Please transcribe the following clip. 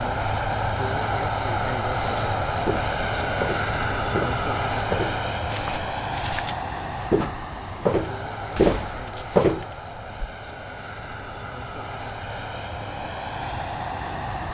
(no speech)